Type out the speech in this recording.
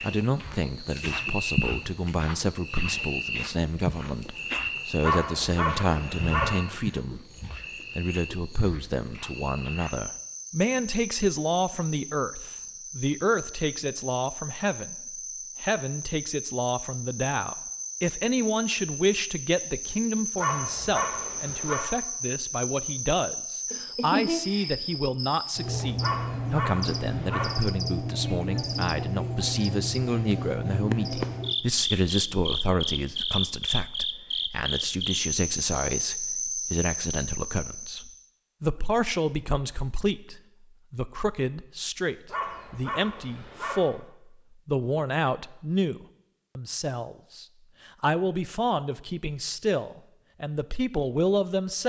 I do not think that it is possible to combine several principles in the same government, so as at the same time to maintain freedom, and really to oppose them to one another. Man takes his law from the earth takes its law from heaven takes its law from the Tao. If anyone should wish to get the kingdom for himself, and to effect this by what he does, I see that he will not succeed. How comes it then that at the polling booth this morning I did not perceive a single Negro in the whole meeting? This irresistible authority is a constant fact, and its judicious exercise is an accidental occurrence. The partial becomes complete, the crooked straight, the empty full, the worn out new, themselves. I will be fond of keeping still, and the people will of themselves